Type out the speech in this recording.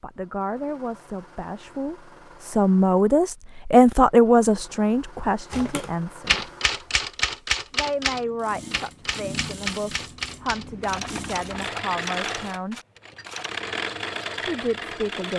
But the gardener was so bashful, so modest, and thought it was a strange question to answer. "They may write such things in a book," Humpty Dumpty said in a calmer tone. He did speak again.